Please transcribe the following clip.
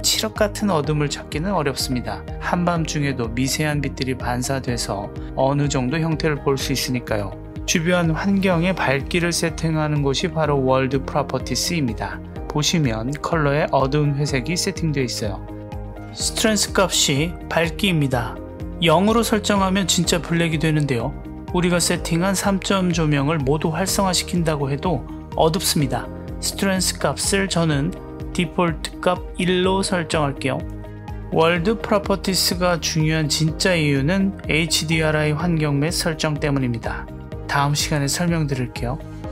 칠흑 같은 어둠을 찾기는 어렵습니다. 한밤중에도 미세한 빛들이 반사돼서 어느 정도 형태를 볼 수 있으니까요. 주변 환경에 밝기를 세팅하는 곳이 바로 월드 프로퍼티스입니다. 보시면 컬러에 어두운 회색이 세팅되어 있어요. 스트렝스 값이 밝기입니다. 0으로 설정하면 진짜 블랙이 되는데요. 우리가 세팅한 3점 조명을 모두 활성화시킨다고 해도 어둡습니다. 스트렝스 값을 저는 디폴트 값 1로 설정할게요. 월드 프로퍼티스가 중요한 진짜 이유는 HDRI 환경 및 설정 때문입니다. 다음 시간에 설명드릴게요.